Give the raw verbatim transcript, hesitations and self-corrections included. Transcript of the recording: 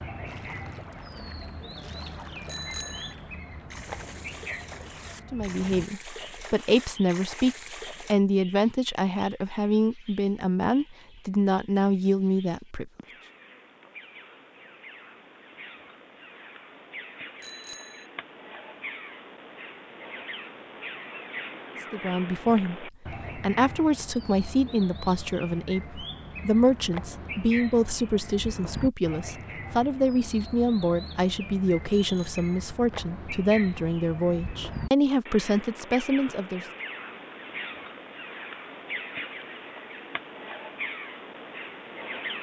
to my behavior. But apes never speak, and the advantage I had of having been a man did not now yield me that privilege. The ground before him, and afterwards took my seat in the posture of an ape. The merchants, being both superstitious and scrupulous, thought if they received me on board I should be the occasion of some misfortune to them during their voyage. Many have presented specimens of their